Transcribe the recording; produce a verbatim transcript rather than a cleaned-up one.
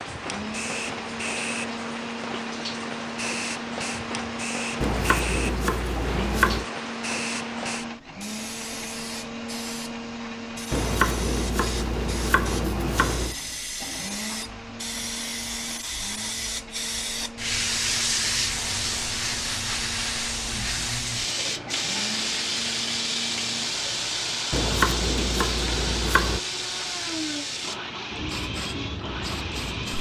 (no speech)